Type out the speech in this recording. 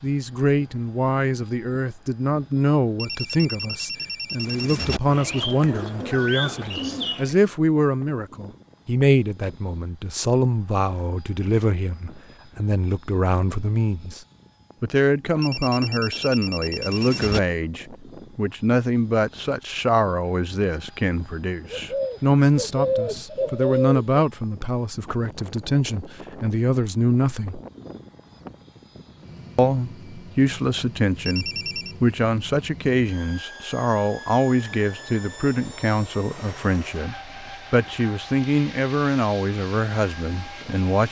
These great and wise of the earth did not know what to think of us, and they looked upon us with wonder and curiosity, as if we were a miracle. He made at that moment a solemn vow to deliver him, and then looked around for the means. But there had come upon her suddenly a look of age, which nothing but such sorrow as this can produce. No men stopped us, for there were none about from the Palace of Corrective Detention, and the others knew nothing. All useless attention, which on such occasions sorrow always gives to the prudent counsel of friendship. But she was thinking ever and always of her husband, and watching